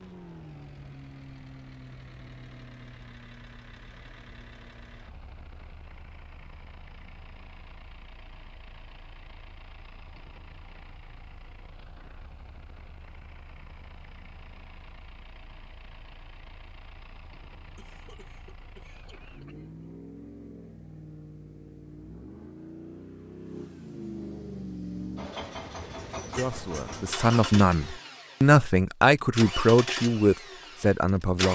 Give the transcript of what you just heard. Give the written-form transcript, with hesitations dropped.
Joshua, the son of Nun. Nothing I could reproach you with, said Anna Pavlovna.